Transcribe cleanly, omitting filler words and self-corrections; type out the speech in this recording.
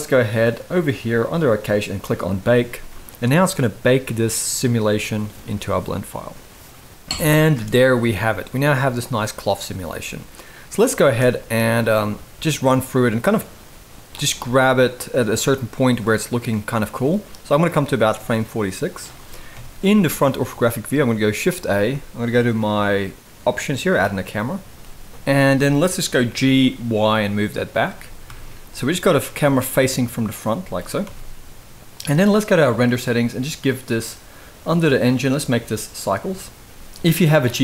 Let's go ahead over here under our cache and click on bake. And now it's going to bake this simulation into our blend file. And there we have it. We now have this nice cloth simulation. So let's go ahead and just run through it and kind of just grab it at a certain point where it's looking kind of cool. So I'm going to come to about frame 46. In the front orthographic view, I'm going to go Shift A. I'm going to go to my options here, add in a camera. And then let's just go G, Y and move that back. So we just got a camera facing from the front like so. And then let's go to our render settings and just give this under the engine. Let's make this cycles. If you have a